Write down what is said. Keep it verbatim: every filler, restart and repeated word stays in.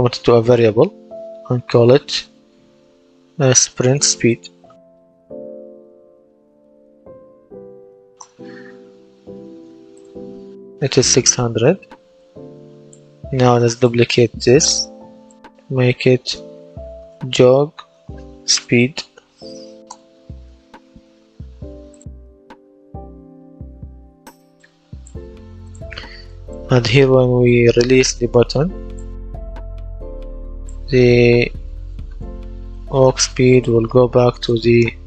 convert to a variable and call it uh, sprint speed. It is six hundred. Now let's duplicate this, make it jog speed. And here when we release the button, the walk speed will go back to the